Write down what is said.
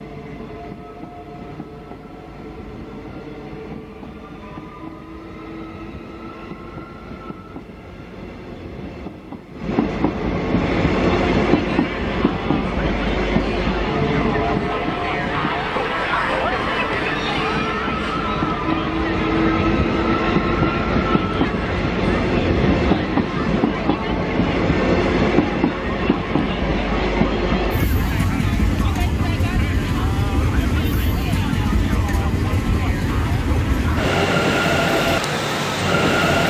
(no speech)